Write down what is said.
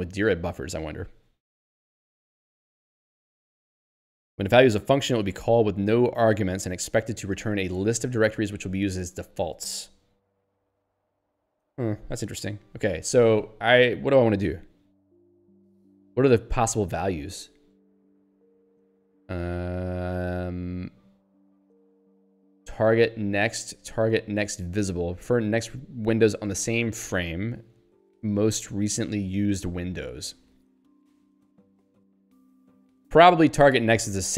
with deer head buffers, I wonder. When the value is a function, it will be called with no arguments and expected to return a list of directories which will be used as defaults. That's interesting. Okay, so what do I want to do? What are the possible values? Target next visible. For next windows on the same frame, most recently used windows. Probably target next is the